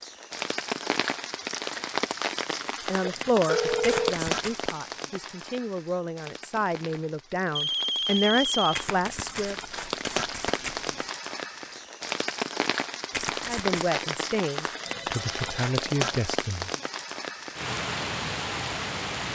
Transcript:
And on the floor, a thick brown ink pot, whose continual rolling on its side made me look down, and there I saw a flat, square had been wet and stained. To the fatality of destiny.